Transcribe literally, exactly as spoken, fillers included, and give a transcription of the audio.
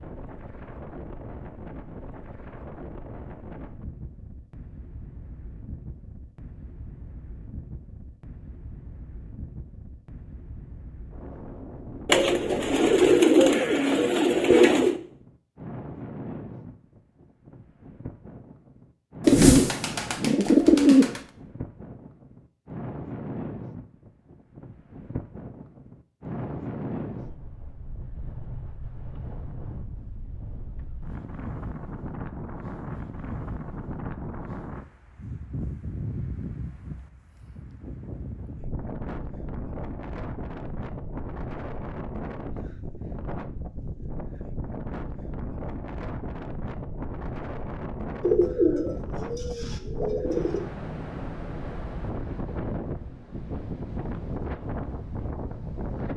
(no speech)